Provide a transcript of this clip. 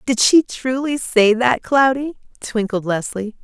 "Did she truly say that, Cloudy?" twinkled Leslie.